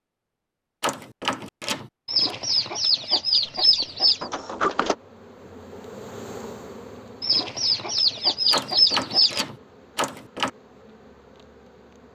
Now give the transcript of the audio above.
(no speech)